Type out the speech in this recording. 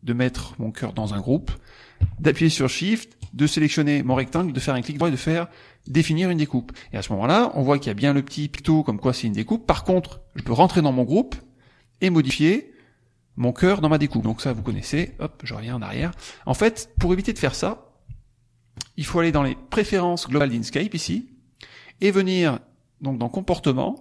de mettre mon cœur dans un groupe, d'appuyer sur Shift, de sélectionner mon rectangle, de faire un clic droit et de faire définir une découpe. Et à ce moment-là, on voit qu'il y a bien le petit picto comme quoi c'est une découpe. Par contre, je peux rentrer dans mon groupe et modifier mon cœur dans ma découpe. Donc ça, vous connaissez. Hop, je reviens en arrière. En fait, pour éviter de faire ça, il faut aller dans les préférences globales d'Inkscape ici et venir donc dans comportement